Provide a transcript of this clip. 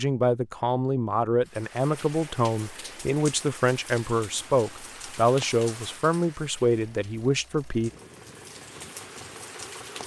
judging by the calmly moderate and amicable tone in which the French emperor spoke, Balashëv was firmly persuaded that he wished for peace.